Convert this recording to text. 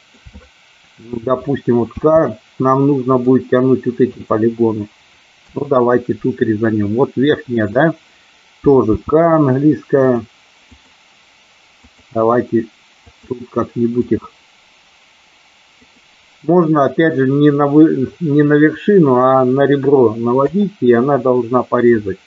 Допустим, вот К, нам нужно будет тянуть вот эти полигоны. Ну, давайте тут резанем. Вот верхняя, да, тоже К английская. Давайте тут как-нибудь их. Можно, опять же, не на вершину, а на ребро наводить, и она должна порезать.